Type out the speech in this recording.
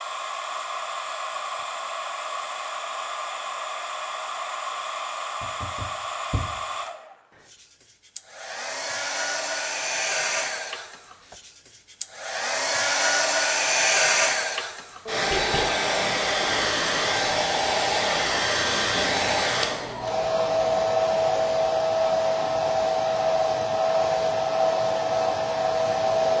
(no speech)